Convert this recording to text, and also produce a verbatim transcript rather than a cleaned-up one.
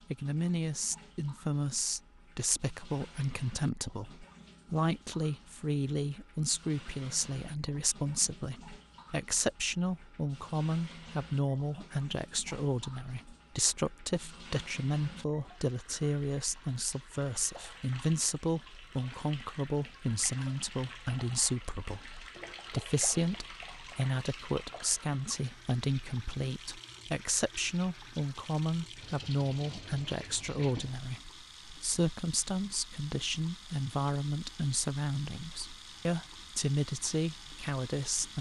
ignominious, infamous, despicable and contemptible, lightly, freely, unscrupulously and irresponsibly, exceptional, uncommon, abnormal and extraordinary, destructive, detrimental, deleterious and subversive, invincible, unconquerable, insurmountable and insuperable, deficient, inadequate, scanty and incomplete, exceptional, uncommon, abnormal and extraordinary, circumstance, condition, environment and surroundings, fear, timidity, cowardice